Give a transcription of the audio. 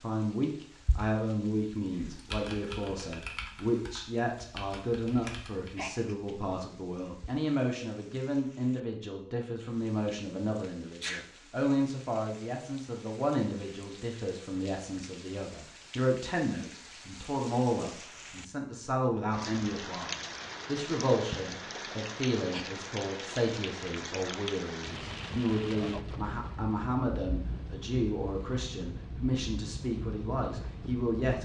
find weak. I have only weak means, like the aforesaid, which yet are good enough for a considerable part of the world. Any emotion of a given individual differs from the emotion of another individual, only insofar as the essence of the one individual differs from the essence of the other. He wrote 10 notes, and tore them all up, and sent the cell without any reply. This revulsion of feeling is called satiety or weariness. You would leave a Mohammedan, a Jew, or a Christian permission to speak what he likes. He will yet